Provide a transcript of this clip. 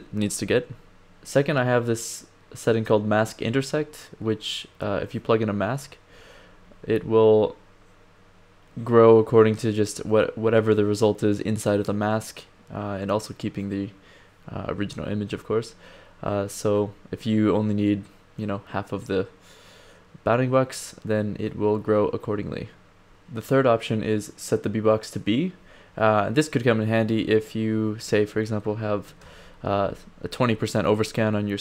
needs to get. Second, I have this setting called mask intersect, which if you plug in a mask, it will grow according to just whatever the result is inside of the mask, and also keeping the original image, of course. So if you only need, you know, half of the bounding box, then it will grow accordingly. The third option is set the B-box to B. This could come in handy if you, say, for example, have a 20% overscan on your